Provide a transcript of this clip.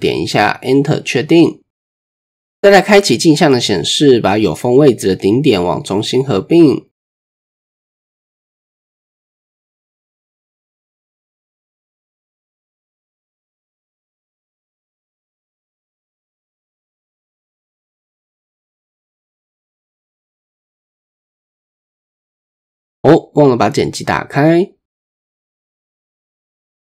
点一下 Enter 确定。再来开启镜像的显示，把有风位置的顶点往中心合并。忘了把剪辑打开。